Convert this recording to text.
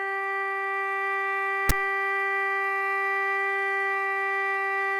(no speech)